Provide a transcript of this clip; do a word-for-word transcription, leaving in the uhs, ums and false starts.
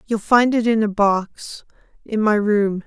You'll find it in a box in my room.